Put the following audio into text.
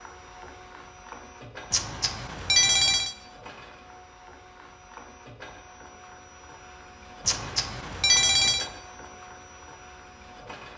(no speech)